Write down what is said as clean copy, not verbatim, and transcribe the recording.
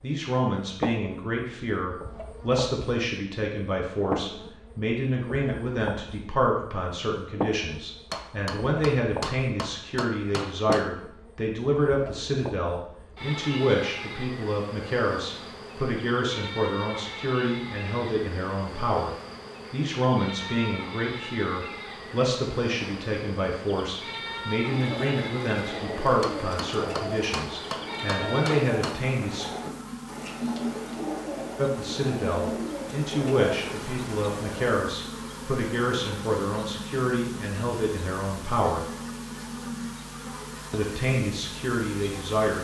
These Romans, being in great fear, lest the place should be taken by force, made an agreement with them to depart upon certain conditions. And when they had obtained the security they desired, they delivered up the citadel, into which the people of Machaerus put a garrison for their own security and held it in their own power. These Romans, being in great fear, lest the place should be taken by force, made an agreement with them to depart upon certain conditions. And when they had obtained the citadel, into which the people of Machaerus put a garrison for their own security and held it in their own power, had obtained the security they desired,